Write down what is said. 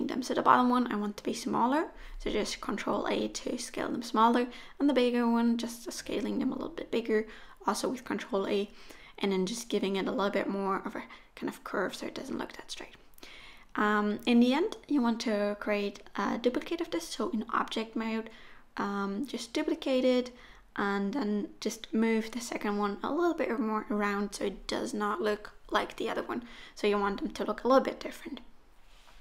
them. So the bottom one I want to be smaller, so just Control A to scale them smaller, and the bigger one just scaling them a little bit bigger, also with Control A, and then just giving it a little bit more of a kind of curve so it doesn't look that straight. In the end, you want to create a duplicate of this, so in object mode, just duplicate it, and then just move the second one a little bit more around so it does not look like the other one. So you want them to look a little bit different.